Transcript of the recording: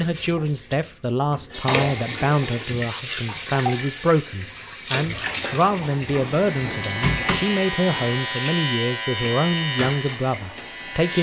Her children's death, the last tie that bound her to her husband's family, was broken, and, rather than be a burden to them, she made her home for many years with her own younger brother, taking